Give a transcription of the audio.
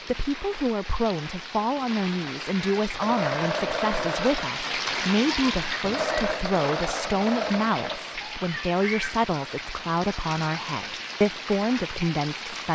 The people who are prone to fall on their knees and do us honor when success is with us may be the first to throw the stone of malice when failure settles its cloud upon our heads. If formed of condensed